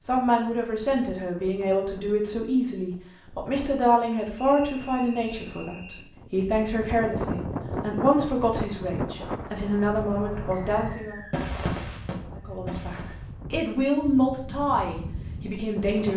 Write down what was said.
Some men would have resented her being able to do it so easily, but Mr. Darling had far too fine a nature for that. He thanked her carelessly, and once forgot his rage, and in another moment was dancing on the column's back. "It will not tie!" He became dangerously